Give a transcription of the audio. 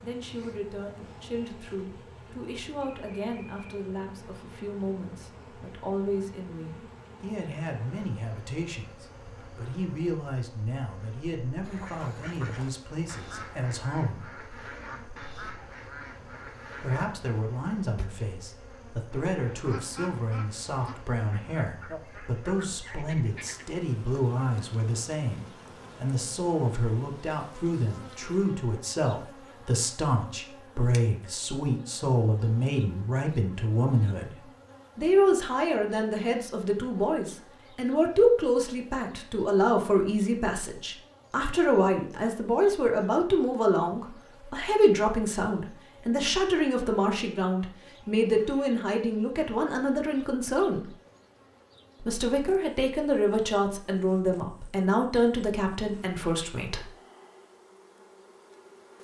Then she would return, chilled through, to issue out again after the lapse of a few moments, but always in vain. He had had many habitations, but he realized now that he had never thought of any of these places as home. Perhaps there were lines on her face, a thread or two of silver in the soft brown hair, but those splendid, steady blue eyes were the same, and the soul of her looked out through them, true to itself, the staunch, brave, sweet soul of the maiden ripened to womanhood. They rose higher than the heads of the two boys, and were too closely packed to allow for easy passage. After a while, as the boys were about to move along, a heavy dropping sound, and the shuddering of the marshy ground, made the two in hiding look at one another in concern. Mr. Wicker had taken the river charts and rolled them up, and now turned to the captain and first mate.